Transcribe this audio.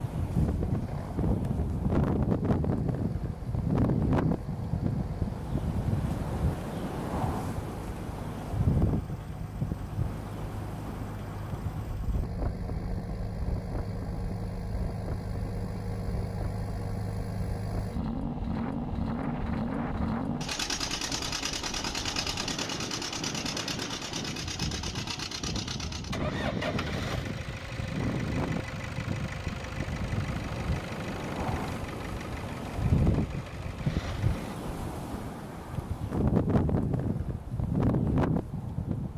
(no speech)